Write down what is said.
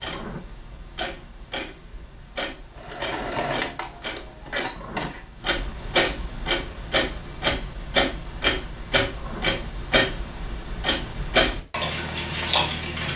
(no speech)